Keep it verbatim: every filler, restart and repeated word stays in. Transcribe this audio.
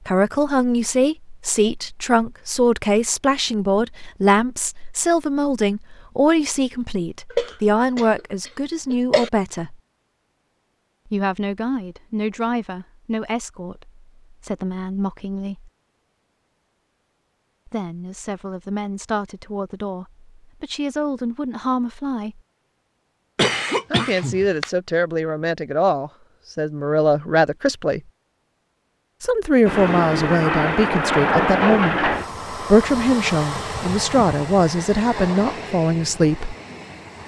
Paracle hung, you see? Seat, trunk, sword case, splashing board, lamps, silver moulding, all you see complete. The ironwork as good as new or better. You have no guide, no driver, no escort, said the man mockingly. Then, as several of the men started toward the door, but she is old and wouldn't harm a fly. I can't see that it's so terribly romantic at all, said Marilla rather crisply. Some three or four miles away down Beacon Street at that moment, Bertram Henshaw in the Strata was, as it happened, not falling asleep.